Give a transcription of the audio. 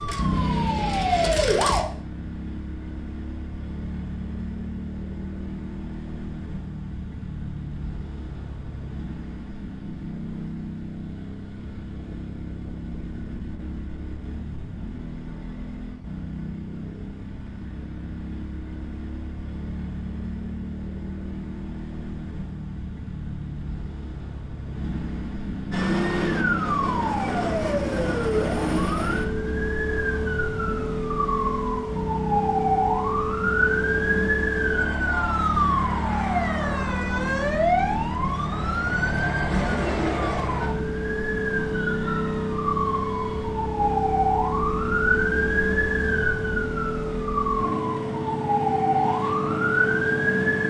(no speech)